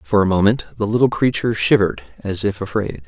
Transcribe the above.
For a moment, the little creature shivered, as if afraid.